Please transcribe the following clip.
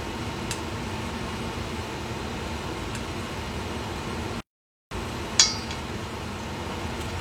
(no speech)